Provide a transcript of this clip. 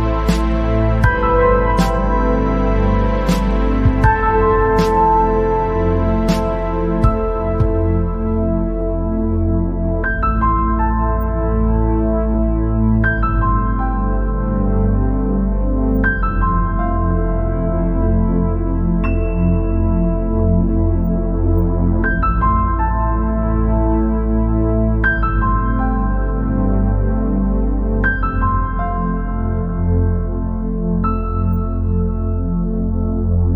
(no speech)